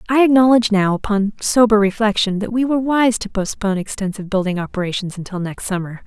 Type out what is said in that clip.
I acknowledge now, upon sober reflection, that we were wise to postpone extensive building operations until next summer.